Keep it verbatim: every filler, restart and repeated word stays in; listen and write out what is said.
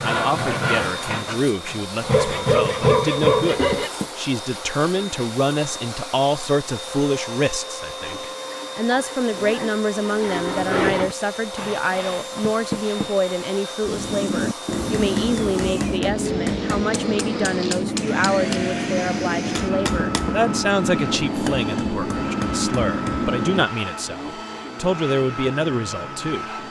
I'd offered to get her a kangaroo if she would let this one go, but it did no good. She's determined to run us into all sorts of foolish risks, I think. And thus from the great numbers among them that are neither suffered to be idle, nor to be employed in any fruitless labor, you may easily make the estimate how much may be done in those few hours in which they are obliged to labor. That sounds like a cheap fling at the workers, a slur, but I do not mean it so. I told her there would be another result, too.